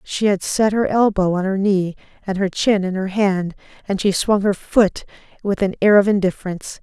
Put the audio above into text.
She had set her elbow on her knee and her chin in her hand, and she swung her foot with an air of indifference.